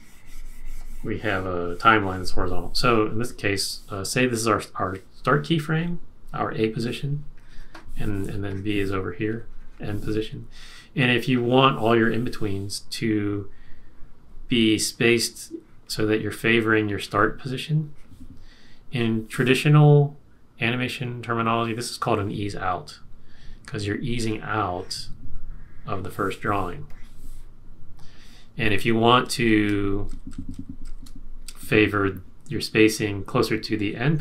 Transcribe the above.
we have a timeline that's horizontal. So in this case, say this is our start keyframe, our A position, and then B is over here, end position. And if you want all your in-betweens to be spaced so that you're favoring your start position, in traditional animation terminology, this is called an ease out, because you're easing out of the first drawing. And if you want to favor your spacing closer to the end